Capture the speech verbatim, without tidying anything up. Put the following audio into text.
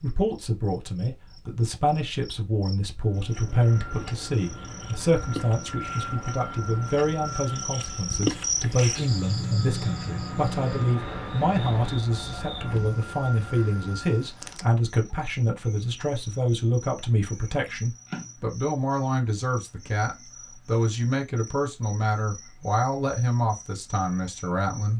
Reports are brought to me that the Spanish ships of war in this port are preparing to put to sea, a circumstance which must be productive of very unpleasant consequences to both England and this country. But I believe my heart is as susceptible of the finer feelings as his, and as compassionate for the distress of those who look up to me for protection. But Bill Marline deserves the cat, though as you make it a personal matter, why I'll let him off this time, Mister Rattlin.